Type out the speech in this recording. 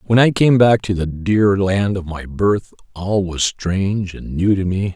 When I came back to the dear land of my birth, all was strange and new to me.